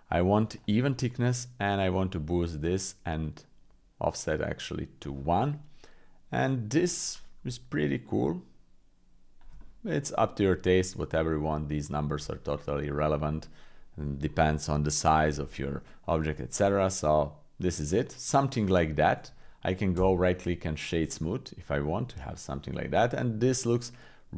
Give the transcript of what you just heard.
I want even thickness, and I want to boost this and offset actually to 1. And this is pretty cool. It's up to your taste, whatever you want. These numbers are totally irrelevant and depends on the size of your object, etc. So this is it, something like that. I can go right click and shade smooth if I want to have something like that, and this looks